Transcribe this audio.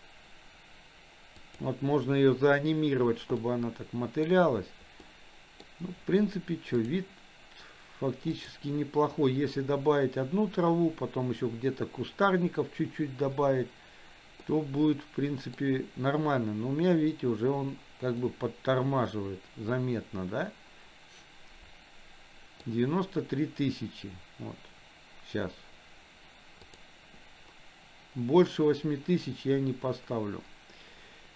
Вот можно ее заанимировать, чтобы она так мотылялась. Ну, в принципе, что, вид фактически неплохой. Если добавить одну траву, потом еще где-то кустарников чуть-чуть добавить, то будет, в принципе, нормально. Но у меня, видите, уже он как бы подтормаживает заметно, да? 93 тысячи. Вот. Сейчас. Больше 8 тысяч я не поставлю.